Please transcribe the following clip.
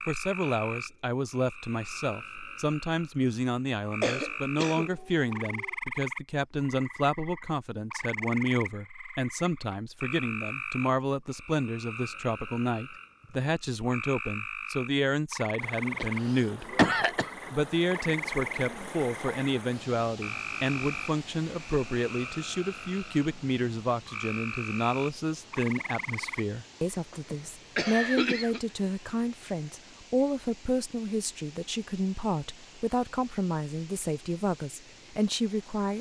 For several hours, I was left to myself, sometimes musing on the islanders, but no longer fearing them, because the captain's unflappable confidence had won me over, and sometimes forgetting them to marvel at the splendors of this tropical night. The hatches weren't open, so the air inside hadn't been renewed. But the air tanks were kept full for any eventuality, and would function appropriately to shoot a few cubic meters of oxygen into the Nautilus's thin atmosphere. Days after this, Marion related to her kind friends all of her personal history that she could impart without compromising the safety of others, and she required